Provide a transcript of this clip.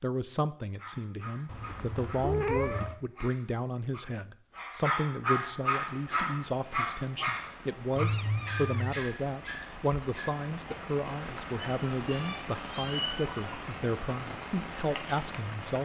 There was something, it seemed to him, that the wrong word would bring down on his head, something that would so at least ease off his tension. It was, for the matter of that, one of the signs that her eyes were having again the high flicker of their pride. He couldn't help asking himself